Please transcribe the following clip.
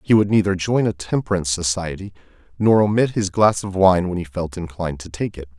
He would neither join a temperance society nor omit his glass of wine when he felt inclined to take it.